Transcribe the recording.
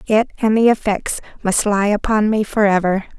It and the effects must lie upon me forever.